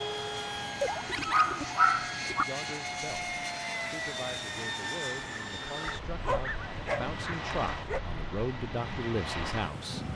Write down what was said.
Jogger fell. Supervisor gave the word and the party struck out a bouncing trot on the road to Dr. Livesey's house.